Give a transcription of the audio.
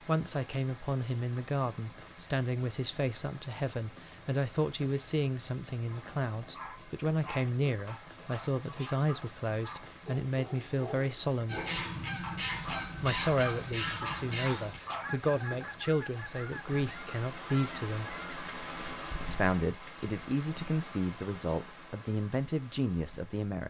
Once I came upon him in the garden, standing with his face up to heaven, and I thought he was seeing something in the clouds; but when I came nearer I saw that his eyes were closed, and it made me feel very solemn. My sorrow at least was soon over, for God makes children so that grief cannot cleave to them. Expounded, it is easy to conceive the result of the inventive genius of the American.